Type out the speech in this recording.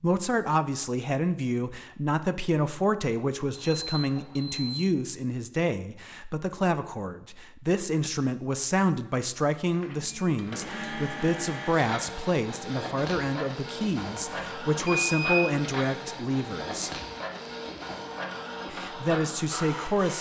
Mozart obviously had in view not the pianoforte, which was just coming into use in his day, but the clavichord. This instrument was sounded by striking the strings with bits of brass placed in the farther end of the keys, which were simple and direct levers. That is to say, chorus